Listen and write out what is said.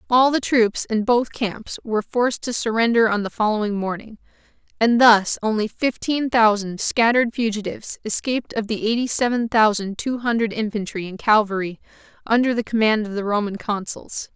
All the troops in both camps were forced to surrender on the following morning, and thus only 15,000 scattered fugitives escaped of the 87,200 infantry and cavalry under the command of the Roman consuls.